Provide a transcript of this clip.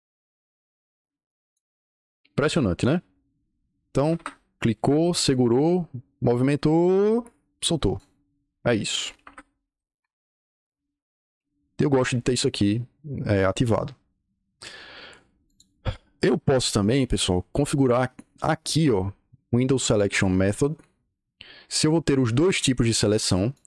Impressionante, né? Então, clicou, segurou, movimentou, soltou. É isso. Eu gosto de ter isso aqui ativado. Eu posso também, pessoal, configurar aqui, ó, Windows Selection Method. Se eu vou ter os dois tipos de seleção,